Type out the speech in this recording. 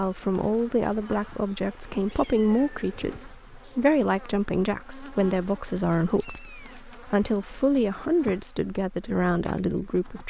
From all the other black objects came popping more creatures, very like jumping jacks when their boxes are unhooked, until fully 100 stood gathered around our little group of